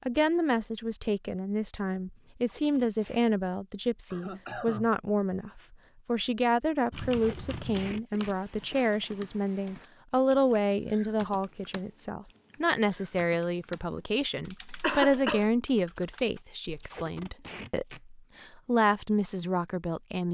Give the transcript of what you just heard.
Again the message was taken, and this time it seemed as if Annabel, the gypsy, was not warm enough, for she gathered up her loops of cane and brought the chair she was mending a little way into the hall kitchen itself. "Not necessarily for publication, but as a guarantee of good faith," she explained. Laughed Mrs. Rockerbilt amiably.